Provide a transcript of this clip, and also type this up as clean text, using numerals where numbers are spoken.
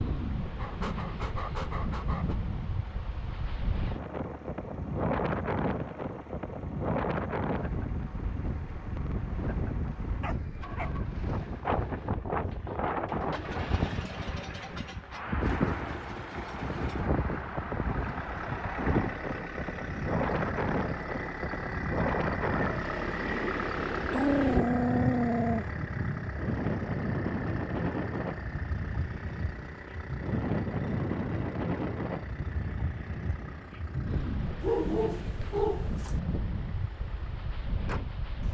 (no speech)